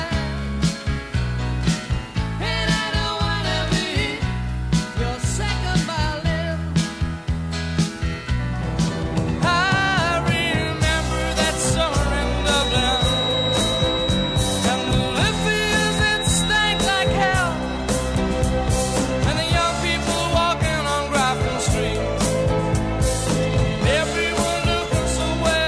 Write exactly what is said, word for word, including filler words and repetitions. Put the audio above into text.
(no speech)